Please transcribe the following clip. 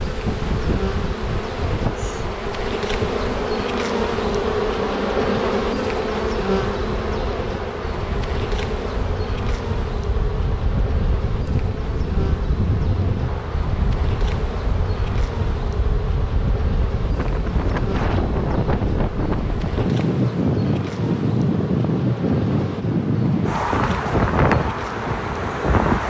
(no speech)